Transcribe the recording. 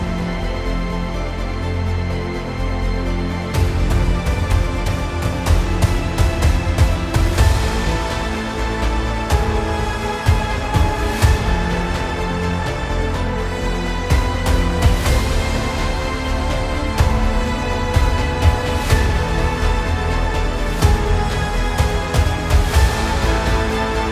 (no speech)